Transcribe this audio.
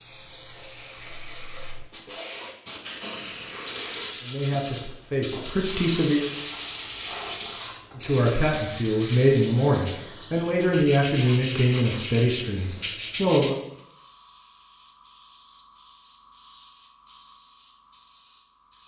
We may have to face pretty severe to our cotton fuel was made in the morning. Then later in the afternoon it came in a steady stream. No, look.